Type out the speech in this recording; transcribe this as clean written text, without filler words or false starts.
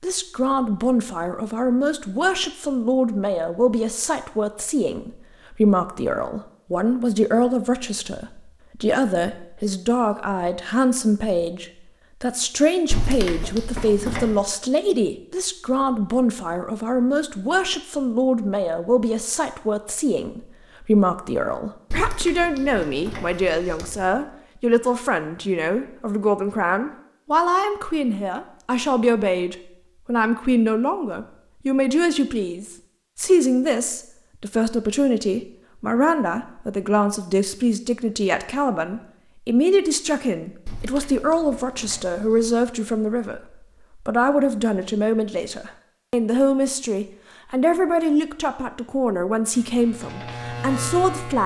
This grand bonfire of our most worshipful Lord Mayor will be a sight worth seeing, remarked the Earl. One was the Earl of Rochester, the other his dark-eyed, handsome page, that strange page with the face of the lost lady. This grand bonfire of our most worshipful Lord Mayor will be a sight worth seeing, remarked the Earl. Perhaps you don't know me, my dear young sir, your little friend, you know, of the Golden Crown. While I am queen here, I shall be obeyed. When I am queen no longer, you may do as you please. Seizing this, the first opportunity, Miranda, with a glance of displeased dignity at Caliban, immediately struck in. It was the Earl of Rochester who reserved you from the river, but I would have done it a moment later. In the whole mystery, and everybody looked up at the corner whence he came from, and saw the flag